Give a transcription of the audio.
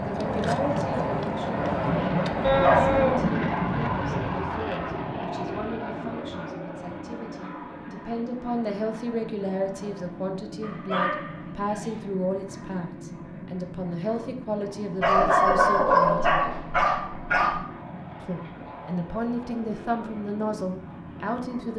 Depend upon the healthy regularity of the quantity of blood passing through all its parts, and upon the healthy quality of the blood cells circulating. And upon lifting the thumb from the nozzle out into the